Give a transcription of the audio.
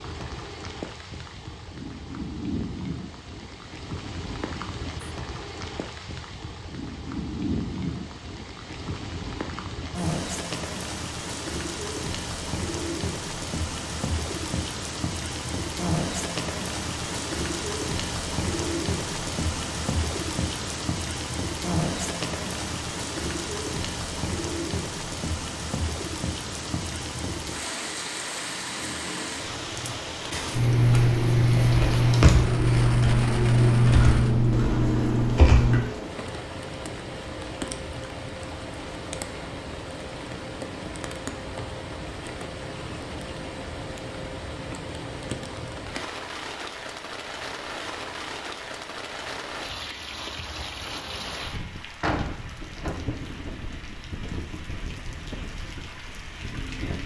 (no speech)